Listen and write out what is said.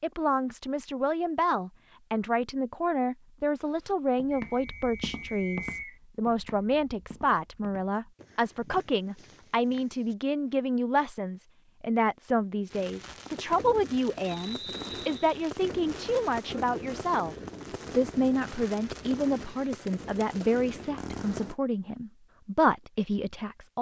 It belongs to Mr. William Bell, and right in the corner there is a little ring of white birch trees. The most romantic spot, Marilla. As for cooking, I mean to begin giving you lessons in that some of these days. The trouble with you, Anne, is that you're thinking too much about yourself. This may not prevent even the partisans of that very sect from supporting him. But if he attacks